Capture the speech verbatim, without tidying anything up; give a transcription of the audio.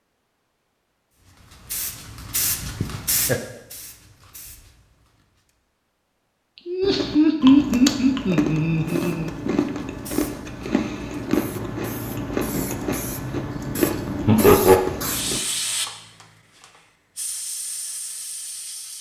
(no speech)